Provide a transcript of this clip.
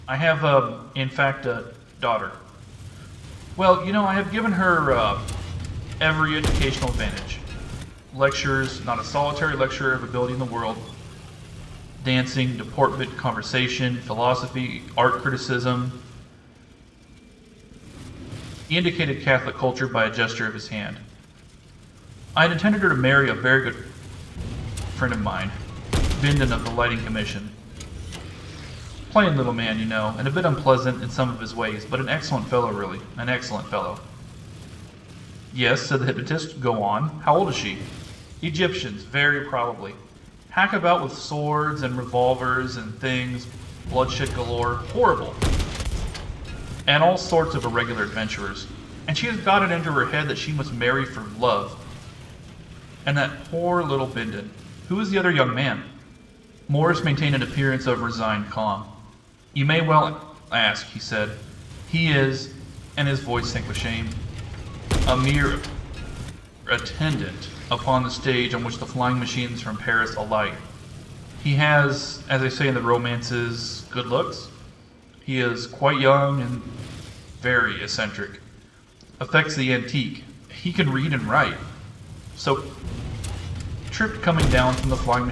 I have, in fact, a daughter. Well, you know, I have given her every educational advantage. Lectures, not a solitary lecturer of ability in the world. Dancing, deportment, conversation, philosophy, art criticism. He indicated Catholic culture by a gesture of his hand. I had intended her to marry a very good friend of mine, Bindon of the Lighting Commission. Plain little man, you know, and a bit unpleasant in some of his ways, but an excellent fellow, really. An excellent fellow. Yes, said the hypnotist. Go on. How old is she? Egyptians, very probably. Hack about with swords and revolvers and things, bloodshed galore. Horrible. And all sorts of irregular adventurers. And she has got it into her head that she must marry for love. And that poor little Bindon. Who is the other young man? Morris maintained an appearance of resigned calm. You may well ask, he said. He is, and his voice sank with shame, a mere attendant upon the stage on which the flying machines from Paris alight. He has, as they say in the romances, good looks. He is quite young and very eccentric. Affects the antique. He can read and write. So, Tripped coming down from the flying